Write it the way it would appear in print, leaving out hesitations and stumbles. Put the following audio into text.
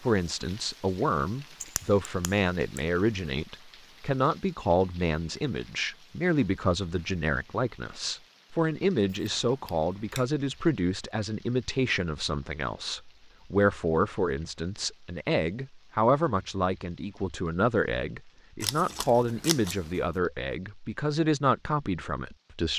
For instance, a worm, though from man it may originate, cannot be called man's image, merely because of the generic likeness. For an image is so called because it is produced as an imitation of something else. Wherefore, for instance, an egg, however much like and equal to another egg, is not called an image of the other egg because it is not copied from it.